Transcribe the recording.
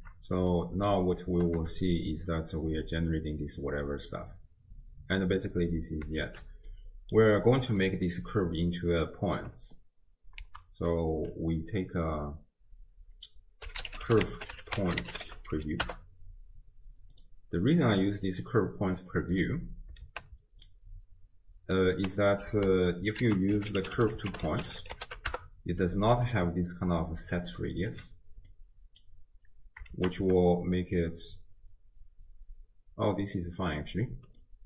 So now what we will see is that we are generating this whatever stuff. And basically this is it. We're going to make this curve into a point. So we take a curve points preview. The reason I use this curve points preview is that if you use the curve to points, it does not have this kind of set radius, which will make it, oh, this is fine actually.